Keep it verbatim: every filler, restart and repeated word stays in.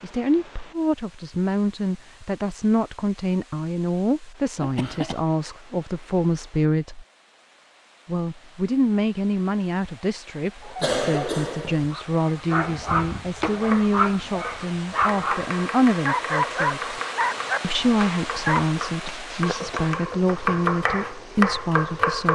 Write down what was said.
Is there any part of this mountain that does not contain iron ore? The scientist asked of the former spirit. Well, we didn't make any money out of this trip, said Mister James rather dubiously as they were nearing Shopton after an uneventful trip. I'm sure I hope so, answered Missus Baggett, laughing a little, in spite of the sorrow.